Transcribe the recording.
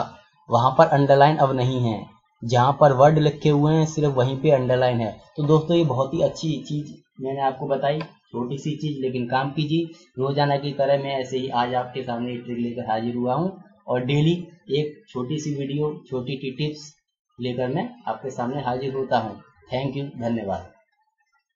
वहां पर अंडरलाइन अब नहीं है, जहां पर वर्ड लिखे हुए हैं सिर्फ वहीं पे अंडरलाइन है। तो दोस्तों ये बहुत ही अच्छी चीज मैंने आपको बताई, छोटी सी चीज लेकिन काम कीजिए। रोजाना की तरह मैं ऐसे ही आज आपके सामने ट्रिक लेकर हाजिर हुआ हूँ और डेली एक छोटी सी वीडियो, छोटी सी टिप्स लेकर मैं आपके सामने हाजिर होता हूँ। थैंक यू, धन्यवाद।